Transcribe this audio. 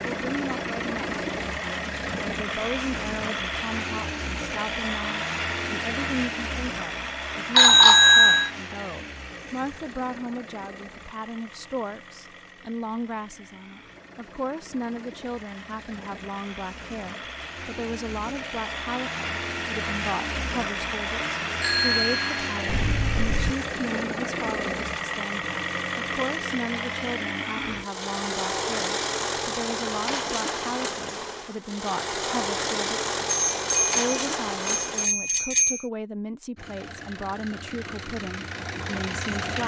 Opening up right now. There were bows and arrows and tomahawks and scalping knives and everything you can think of if you don't look far and go. Martha brought home a jug with a pattern of storks and long grasses on it. Of course, none of the children happened to have long black hair, but there was a lot of black calico that had been bought to cover soldiers, who waved the pattern, and the chief commanded his followers to stand there. Of course, none of the children happened to have long black hair, but there was a lot of black calico that had been bought to cover soldiers. There was a silence during which Cook took away the mincy plates and brought in the treacle pudding, and then seemed flat.